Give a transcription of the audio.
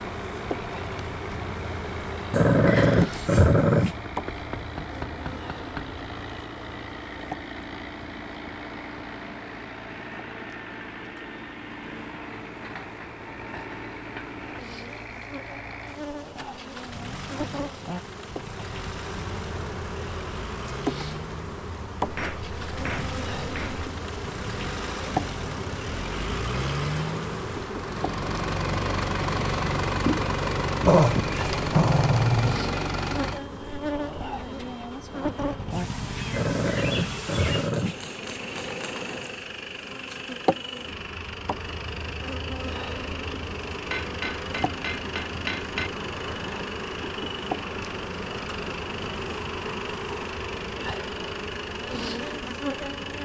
(no speech)